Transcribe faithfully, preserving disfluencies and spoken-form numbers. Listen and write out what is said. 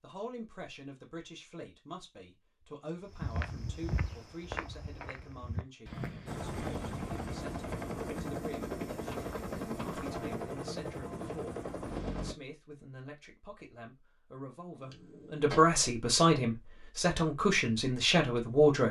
The whole impression of the British fleet must be to overpower from two or three ships ahead of their commander-in-chief, in the centre, into the rear of the ship, Hartley to be in the centre of the floor, and Smith with an electric pocket lamp, a revolver, and a brassey beside him, sat on cushions in the shadow of the wardrobe.